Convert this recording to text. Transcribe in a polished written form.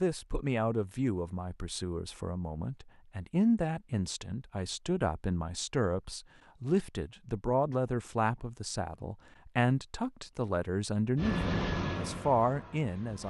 This put me out of view of my pursuers for a moment, and in that instant I stood up in my stirrups, lifted the broad leather flap of the saddle, and tucked the letters underneath it as far in as